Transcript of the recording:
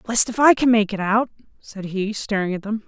"Blessed if I can make it out," said he, staring at them.